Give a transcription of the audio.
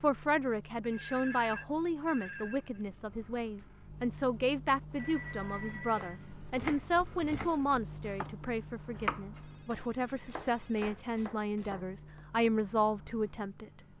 For Frederick had been shown by a holy hermit the wickedness of his ways, and so gave back the dukedom of his brother, and himself went into a monastery to pray for forgiveness. But whatever success may attend my endeavors, I am resolved to attempt it.